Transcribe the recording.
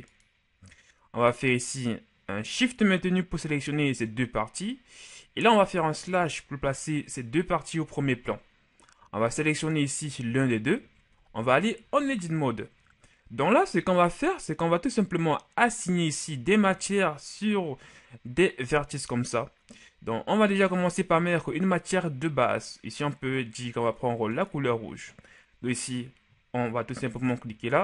On va faire ici un Shift maintenu pour sélectionner ces deux parties. Et là, on va faire un slash pour placer ces deux parties au premier plan. On va sélectionner ici l'un des deux. On va aller en Edit Mode. Donc là, ce qu'on va faire, c'est qu'on va tout simplement assigner ici des matières sur des vertices comme ça. Donc, on va déjà commencer par mettre une matière de base. Ici, on peut dire qu'on va prendre la couleur rouge. Donc ici, on va tout simplement cliquer là.